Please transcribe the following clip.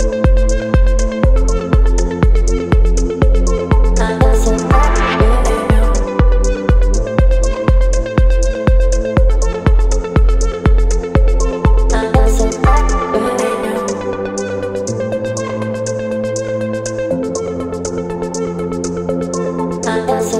(no speech)